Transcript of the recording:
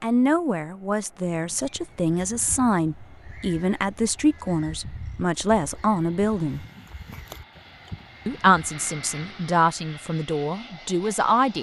and nowhere was there such a thing as a sign, even at the street corners, much less on a building. "Answered Simpson, darting from the door. "Do as I did."